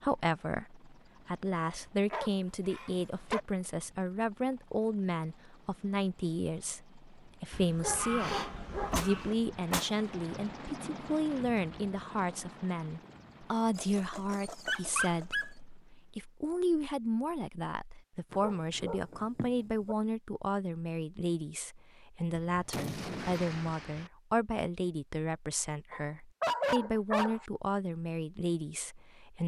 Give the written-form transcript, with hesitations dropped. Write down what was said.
However, at last there came to the aid of the princess a reverend old man of 90 years, a famous seer, deeply and gently and pitifully learned in the hearts of men. "Ah, dear heart," he said, "if only we had more like that. The former should be accompanied by 1 or 2 other married ladies, and the latter by their mother or by a lady to represent her. By 1 or 2 other married ladies,